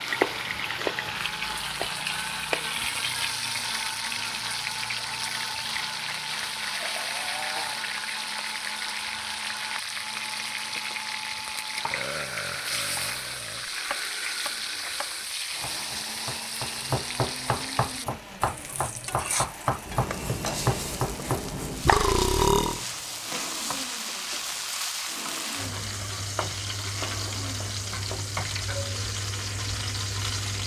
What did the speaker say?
(no speech)